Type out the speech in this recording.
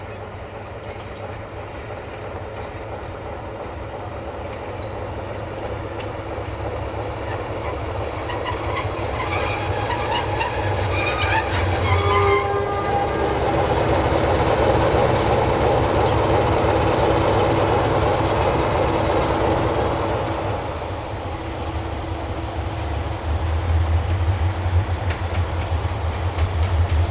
(no speech)